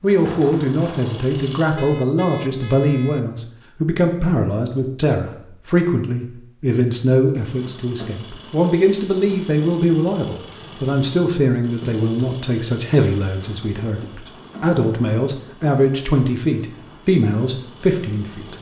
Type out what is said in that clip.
We or four do not hesitate to grapple the largest baleen whales, who become paralysed with terror, frequently evince no efforts to escape. One begins to believe they will be reliable, but I'm still fearing that they will not take such heavy loads as we'd hoped. Adult males average 20 feet, females 15 feet.